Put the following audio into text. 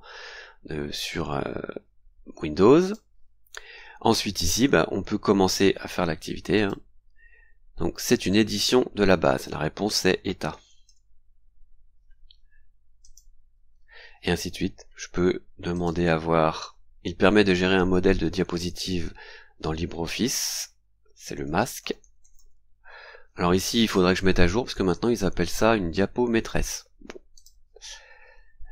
sur Windows. Ensuite ici, on peut commencer à faire l'activité. Donc c'est une édition de la base. La réponse c'est état. Et ainsi de suite. Je peux demander à voir. Il permet de gérer un modèle de diapositive dans LibreOffice. C'est le masque. Alors ici, il faudrait que je mette à jour parce que maintenant ils appellent ça une diapo maîtresse. Bon.